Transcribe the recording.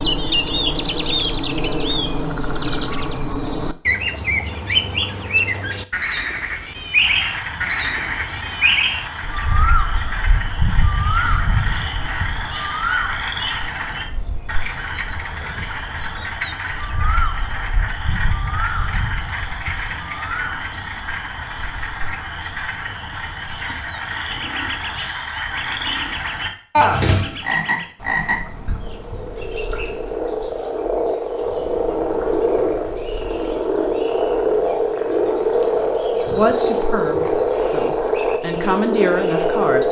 Was superb, though, and commandeer enough cars